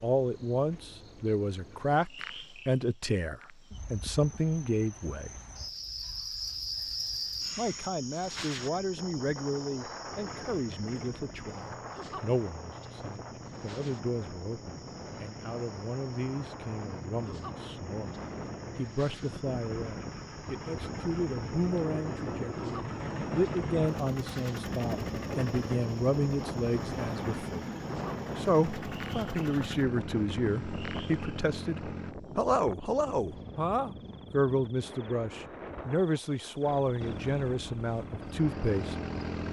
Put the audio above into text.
All at once, there was a crack and a tear, and something gave way. My kind master waters me regularly and curries me with a trough. No one was to sight, but other doors were open, and out of one of these came a rumbling snore. He brushed the fly away. It executed a boomerang trajectory, lit again on the same spot, and began rubbing its legs as before. So, clapping the receiver to his ear, he protested, "Hello, hello!" "Huh?" gurgled Mr. Brush, nervously swallowing a generous amount of toothpaste.